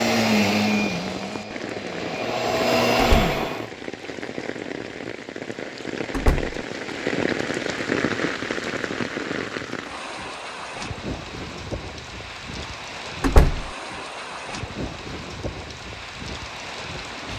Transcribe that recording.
(no speech)